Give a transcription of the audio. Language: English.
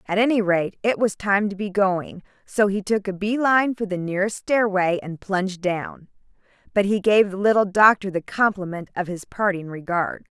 At any rate, it was time to be going, so he took a beeline for the nearest stairway and plunged down. But he gave the little doctor the compliment of his parting regard.